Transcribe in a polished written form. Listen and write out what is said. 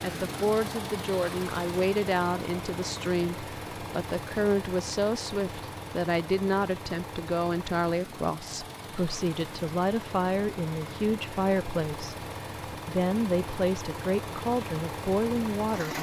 At the fords of the Jordan I waded out into the stream, but the current was so swift that I did not attempt to go entirely across. Proceeded to light a fire in the huge fireplace. Then they placed a great cauldron of boiling water